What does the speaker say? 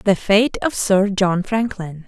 The Fate of Sir John Franklin.